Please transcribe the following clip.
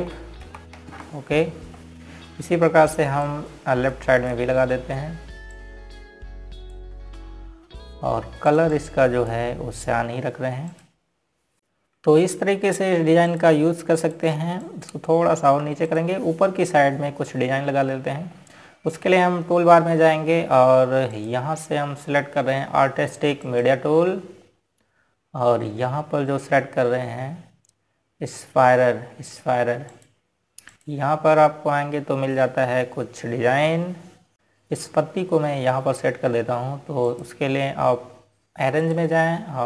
Okay, इसी प्रकार से हम लेफ्ट साइड में भी लगा देते हैं और कलर इसका जो है वो सियान ही रख रहे हैं। तो इस तरीके से इस डिज़ाइन का यूज़ कर सकते हैं। इसको थोड़ा सा और नीचे करेंगे, ऊपर की साइड में कुछ डिज़ाइन लगा लेते हैं। उसके लिए हम टूल बार में जाएंगे और यहाँ से हम सिलेक्ट कर रहे हैं आर्टिस्टिक मीडिया टूल और यहाँ पर जो सेलेक्ट कर रहे हैं स्पायरर, यहाँ पर आपको आएंगे तो मिल जाता है कुछ डिज़ाइन। इस पत्ती को मैं यहाँ पर सेट कर देता हूँ। तो उसके लिए आप अरेंज में जाएं